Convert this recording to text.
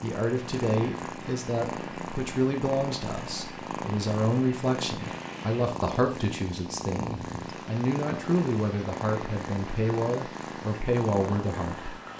The art of today is that which really belongs to us. It is our own reflection. I left the harp to choose its theme. I knew not truly whether the harp had been Paywall or Paywall were the harp.